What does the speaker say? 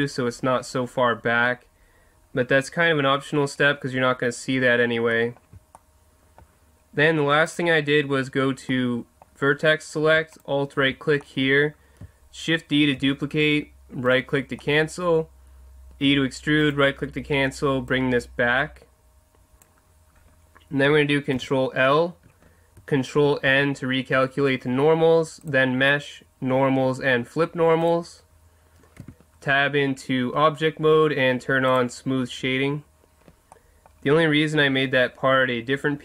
so it's not so far back. But that's kind of an optional step because you're not going to see that anyway. Then the last thing I did was go to Vertex Select, Alt right click here, Shift D to duplicate, right click to cancel, E to extrude, right click to cancel, bring this back. And then we're going to do Control L, Control N to recalculate the normals, then Mesh, Normals, and Flip Normals. Tab into Object Mode and turn on Smooth Shading. The only reason I made that part a different